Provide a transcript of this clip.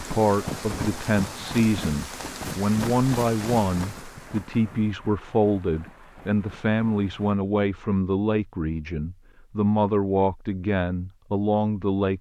part of the 10th season, when one by one the teepees were folded and the families went away from the lake region. The mother walked again along the lake